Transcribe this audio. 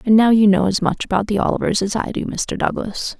And now you know as much about the Olivers as I do, Mr. Douglas.